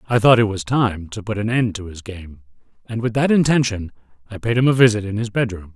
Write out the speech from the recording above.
I thought it was time to put an end to his game, and with that intention, I paid him a visit in his bedroom.